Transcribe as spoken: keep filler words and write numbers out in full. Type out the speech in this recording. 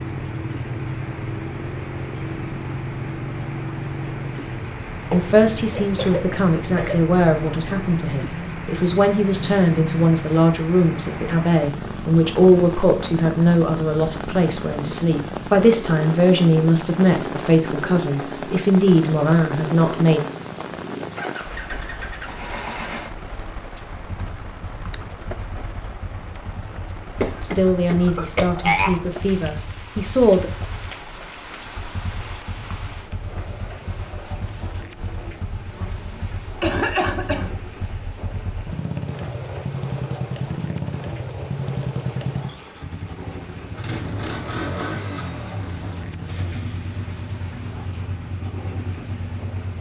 And first he seems to have become exactly aware of what had happened to him. It was when he was turned into one of the larger rooms of the Abbaye, in which all were put who had no other allotted place wherein to sleep. By this time Virginie must have met the faithful cousin, if indeed Morin had not made still the uneasy starting sleep of fever. He saw that